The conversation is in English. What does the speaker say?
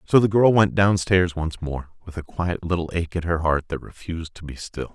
So the girl went downstairs once more, with a quiet little ache at her heart that refused to be still.